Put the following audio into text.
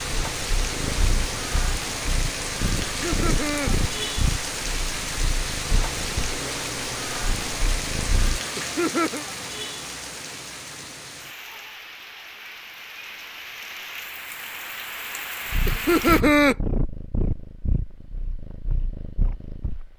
(no speech)